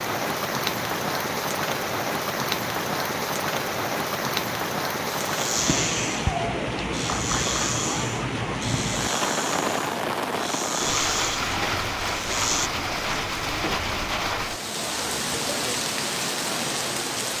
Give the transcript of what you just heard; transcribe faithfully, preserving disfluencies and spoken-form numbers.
(no speech)